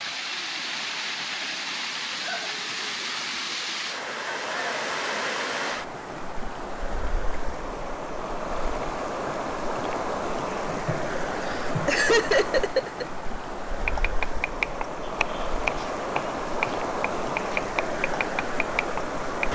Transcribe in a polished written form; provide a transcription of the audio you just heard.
(no speech)